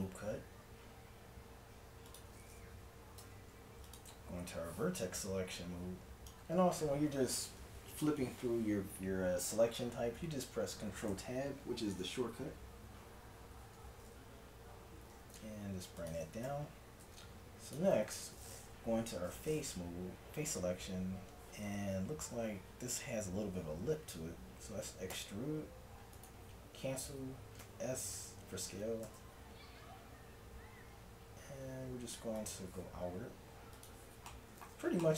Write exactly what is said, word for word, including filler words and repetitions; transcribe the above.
cut. Go into our vertex selection mode. And also when you're just flipping through your, your uh, selection type, you just press Control Tab, which is the shortcut. And just bring that down. So next, go into our face mode, face selection, and looks like this has a little bit of a lip to it. So let's extrude, cancel, S for scale, and we're just going to go outward. Pretty much